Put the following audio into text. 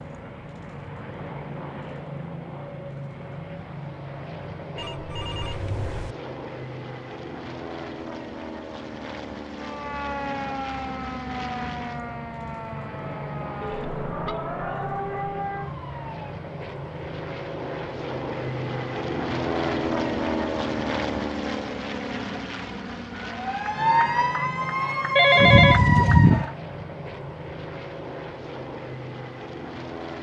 (no speech)